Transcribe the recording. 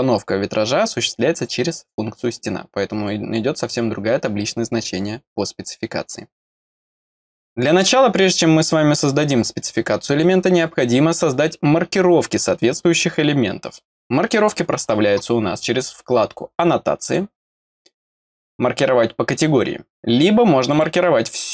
Установка витража осуществляется через функцию стена, поэтому идет совсем другое табличное значение по спецификации. Для начала, прежде чем мы с вами создадим спецификацию элемента, необходимо создать маркировки соответствующих элементов. Маркировки проставляются у нас через вкладку «Аннотации», маркировать по категории, либо можно маркировать все